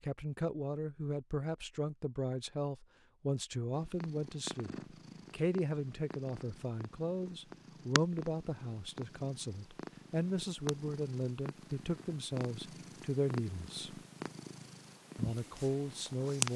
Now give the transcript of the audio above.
Captain Cutwater, who had perhaps drunk the bride's health once too often, went to sleep. Katie, having taken off her fine clothes, roamed about the house disconsolate, and Mrs. Woodward and Linda betook themselves to their needles. On a cold, snowy